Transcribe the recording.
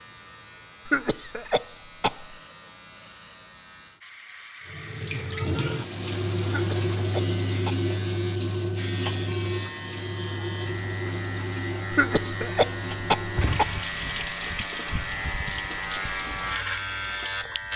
(no speech)